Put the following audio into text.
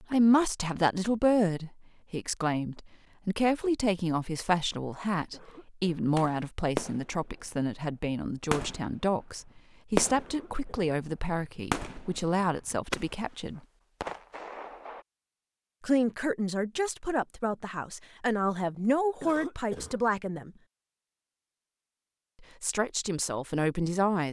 "I must have that little bird," he exclaimed, and carefully taking off his fashionable hat, even more out of place in the tropics than it had been on the Georgetown docks, he slapped it quickly over the parakeet, which allowed itself to be captured. "Clean curtains are just put up throughout the house, and I'll have no horrid pipes to blacken them." Stretched himself and opened his eyes.